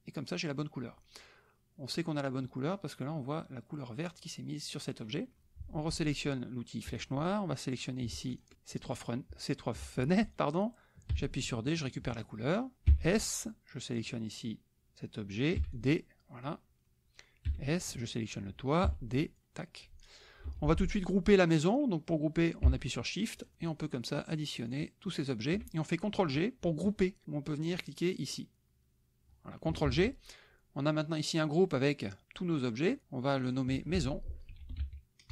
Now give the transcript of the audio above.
et comme ça j'ai la bonne couleur. On sait qu'on a la bonne couleur parce que là on voit la couleur verte qui s'est mise sur cet objet. On resélectionne l'outil flèche noire, on va sélectionner ici ces trois fenêtres, j'appuie sur D, je récupère la couleur, S, je sélectionne ici cet objet, D, voilà, S, je sélectionne le toit, D, tac. On va tout de suite grouper la maison, donc pour grouper on appuie sur Shift et on peut comme ça additionner tous ces objets et on fait CTRL-G pour grouper, où on peut venir cliquer ici. Voilà, CTRL-G, on a maintenant ici un groupe avec tous nos objets, on va le nommer maison.